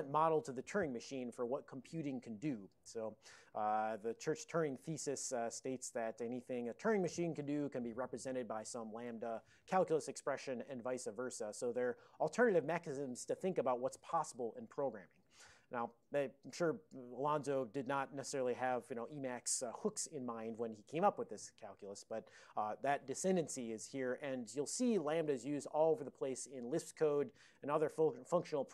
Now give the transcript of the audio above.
model to the Turing machine for what computing can do. So the Church-Turing thesis states that anything a Turing machine can do can be represented by some lambda calculus expression and vice versa. So there are alternative mechanisms to think about what's possible in programming. Now, I'm sure Alonzo did not necessarily have Emacs hooks in mind when he came up with this calculus, but that descendancy is here, and you'll see lambdas used all over the place in Lisp code and other functional